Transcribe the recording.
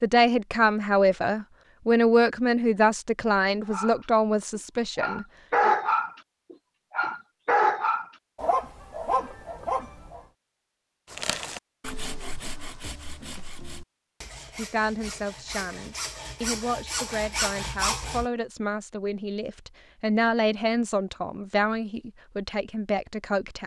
The day had come, however, when a workman who thus declined was looked on with suspicion. He found himself shunned. He had watched the Gradgrind house, followed its master when he left, and now laid hands on Tom, vowing he would take him back to Coketown.